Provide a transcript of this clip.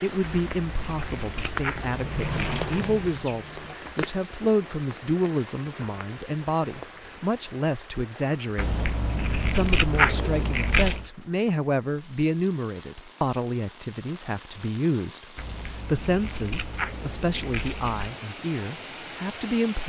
it would be impossible to state adequately the evil results which have flowed from this dualism of mind and body, much less to exaggerate them. Some of the more striking effects may, however, be enumerated. Bodily activities have to be used. The senses, especially the eye and ear, have to be employed